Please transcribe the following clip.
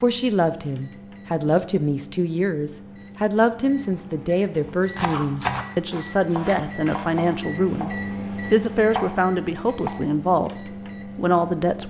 For she loved him, had loved him these 2 years, had loved him since the day of their first meeting. Mitchell's sudden death and a financial ruin. His affairs were found to be hopelessly involved when all the debts